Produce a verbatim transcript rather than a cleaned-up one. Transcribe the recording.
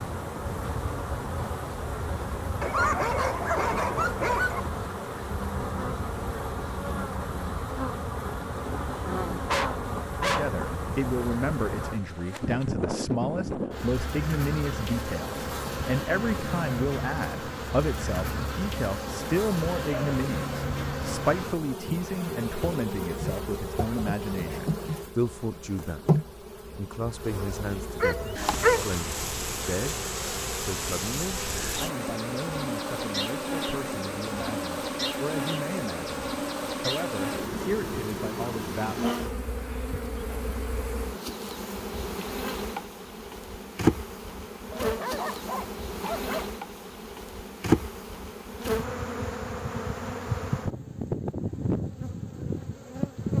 Together, it will remember its injury down to the smallest, most ignominious detail, and every time will add, of itself, details still more ignominious, spitefully teasing and tormenting itself with its own imagination. Villefort drew back, and clasping his hands together, exclaimed, "Dead? So suddenly?" I am by no means such a merciful person as you imagine, or as you may imagine. However, irritated by all this babble,